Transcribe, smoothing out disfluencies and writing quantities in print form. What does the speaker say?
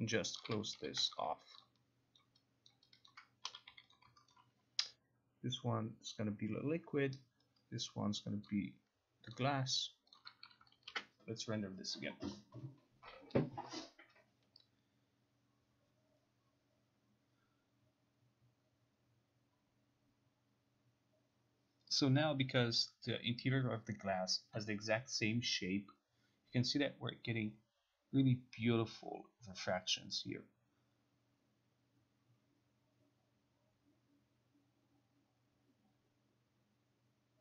just close this off. This one is going to be the liquid. This one's going to be the glass. Let's render this again. So now, because the interior of the glass has the exact same shape, you can see that we're getting really beautiful refractions here.